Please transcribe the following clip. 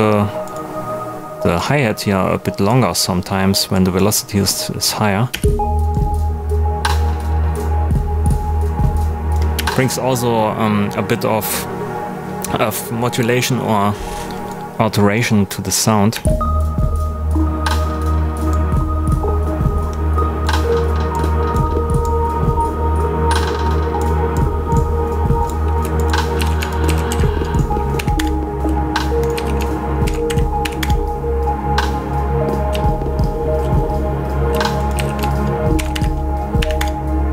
the hi-hat here a bit longer sometimes when the velocity is higher. Brings also a bit of modulation or alteration to the sound.